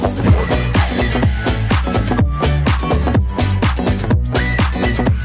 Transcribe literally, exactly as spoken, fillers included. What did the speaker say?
(no speech)